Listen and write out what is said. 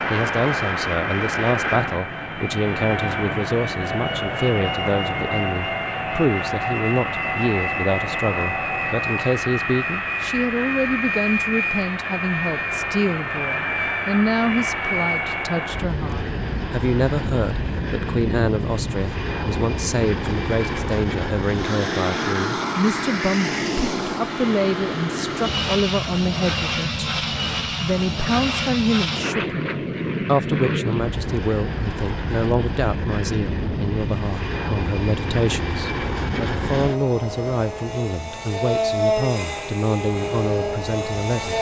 He has done so, sir, and this last battle, which he encounters with resources much inferior to those of the enemy, proves that he will not yield without a struggle. But in case he is beaten—" She had already begun to repent having helped steal the boy, and now his plight touched her heart. "Have you never heard that Queen Anne of Austria was once saved from the greatest danger ever incurred by a queen?" Mr. Bumble picked up the ladle and struck Oliver on the head with it. Then he pounced on him and shook him. "After which your Majesty will, I think, no longer doubt my zeal in your behalf or her meditations. But a foreign lord has arrived from England, and waits in the parlour, demanding the honour of presenting a letter